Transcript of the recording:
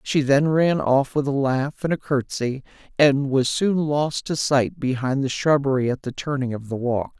She then ran off with a laugh and a curtsy, and was soon lost to sight behind the shrubbery at the turning of the walk.